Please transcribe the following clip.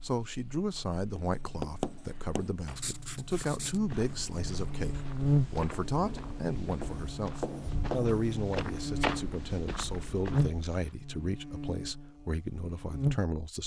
So she drew aside the white cloth that covered the basket and took out 2 big slices of cake, one for Tot and one for herself. Now, the reason why the assistant superintendent was so filled with anxiety to reach a place where he could notify the terminals to